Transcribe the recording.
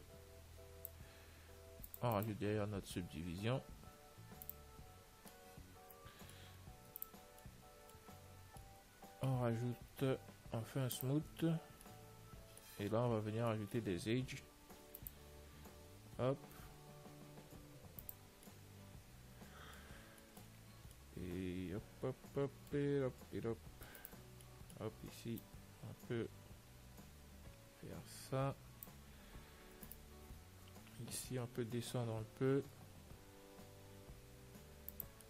On rajoute derrière notre subdivision. On rajoute, on fait un smooth. Et là, on va venir ajouter des edges. Hop. Et hop, hop, hop, et hop, et hop. Hop, ici, on peut faire ça. Ici, on peut descendre un peu.